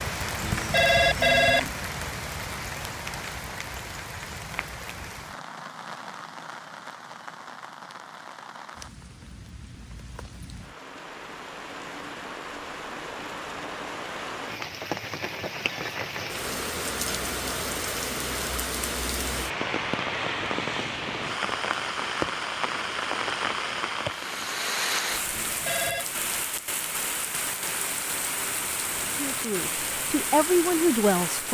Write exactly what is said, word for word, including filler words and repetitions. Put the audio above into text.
To everyone who dwells